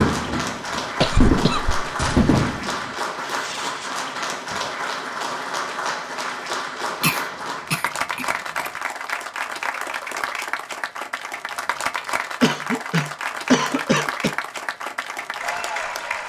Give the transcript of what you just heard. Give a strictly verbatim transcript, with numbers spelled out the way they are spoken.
(no speech)